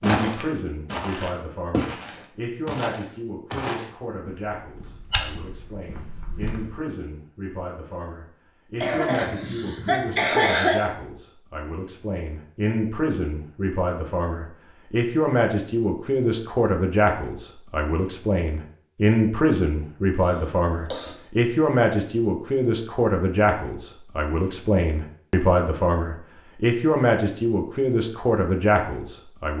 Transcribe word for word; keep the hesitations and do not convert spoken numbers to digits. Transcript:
"We be prisoned," replied the farmer. "If your majesty will quit this court of the jackals, I will explain." "In prison," replied the farmer. "If your majesty will quit this court of the jackals, I will explain." "In prison," replied the farmer. "If your majesty will clear this court of the jackals, I will explain." "In prison," replied the farmer. "If your majesty will clear this court of the jackals, I will explain," replied the farmer. "If your majesty will clear this court of the jackals, I will